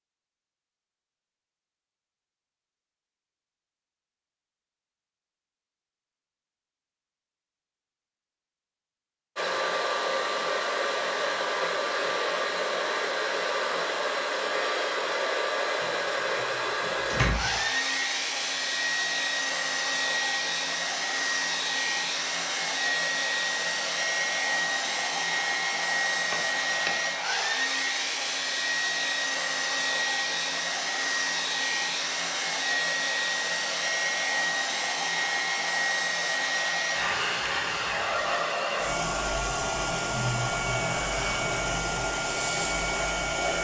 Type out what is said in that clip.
(no speech)